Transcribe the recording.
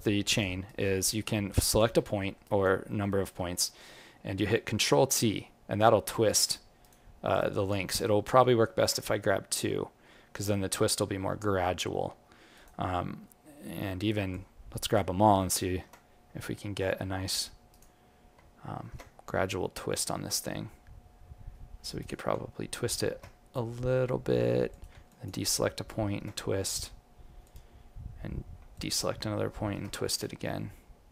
the chain is you can select a point or number of points, and you hit Control-T, and that'll twist the links. It'll probably work best if I grab 2, because then the twist will be more gradual. And even, let's grab them all and see if we can get a nice gradual twist on this thing. So we could probably twist it a little bit, and deselect a point and twist, and deselect another point and twist it again.